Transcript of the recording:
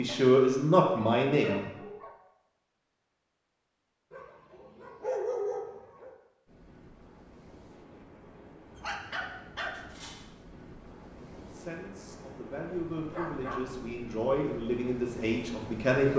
Sure is not my name. Sense of the valuable privileges we enjoy in living in this age of mechanical